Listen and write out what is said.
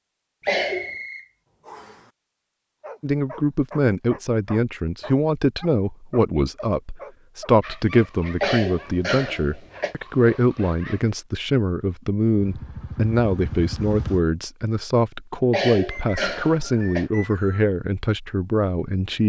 A group of men outside the entrance who wanted to know what was up, stopped to give them the cream of the adventure, a grey outline against the shimmer of the moon. And now they faced northwards, and the soft cold light passed caressingly over her hair and touched her brow and cheek.